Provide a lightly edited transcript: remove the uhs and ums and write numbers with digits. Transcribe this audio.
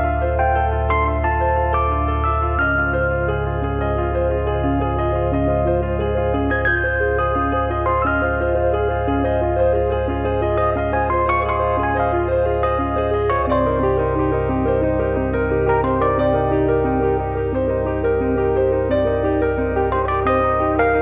(no speech)